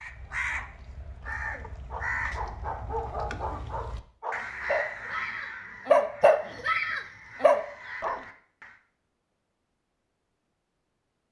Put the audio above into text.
(no speech)